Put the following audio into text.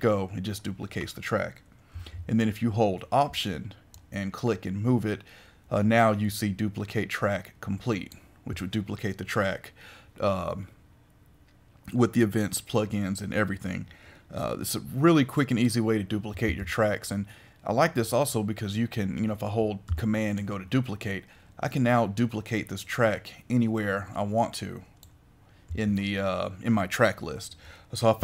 go, it just duplicates the track. And then if you hold Option and click and move it, now you see duplicate track complete, which would duplicate the track with the events, plugins, and everything. It's a really quick and easy way to duplicate your tracks. And I like this also because you can, if I hold Command and go to duplicate, I can now duplicate this track anywhere I want to in the in my track list. So if